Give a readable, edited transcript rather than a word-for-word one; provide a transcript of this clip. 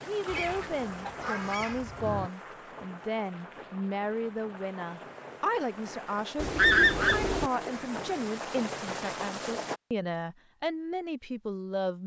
Leave it open till mom is gone, and then marry the winner. I like Mr. Ashurst because he's kind heart and from genuine instinct, I answered. Millionaire, and many people love